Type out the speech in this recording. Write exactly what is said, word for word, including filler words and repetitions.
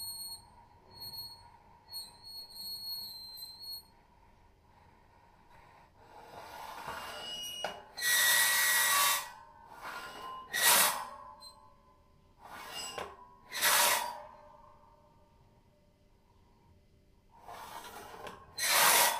(no speech)